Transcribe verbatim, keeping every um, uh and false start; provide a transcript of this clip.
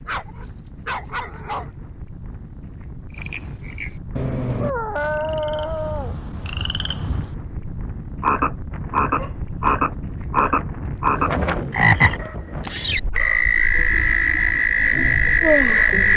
(no speech)